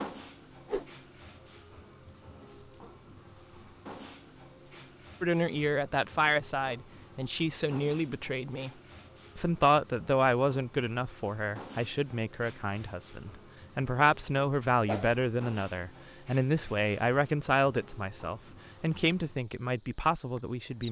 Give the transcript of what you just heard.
In her ear at that fireside, and she so nearly betrayed me. I often thought that though I wasn't good enough for her, I should make her a kind husband, and perhaps know her value better than another, and in this way I reconciled it to myself, and came to think it might be possible that we should be